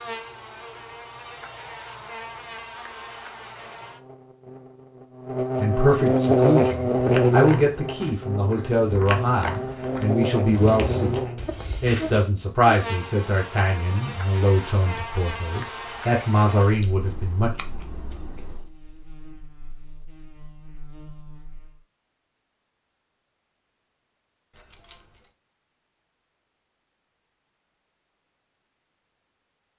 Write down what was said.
In perfect seclusion, I will get the key from the Hotel de Rohan, and we shall be well suited." "It doesn't surprise me," said D'Artagnan, in a low tone to Porthos, "that Mazarin would have been much